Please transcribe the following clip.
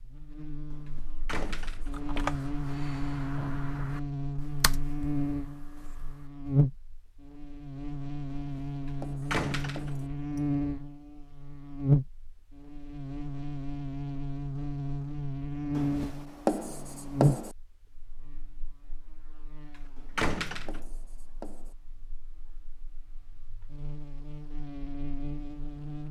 (no speech)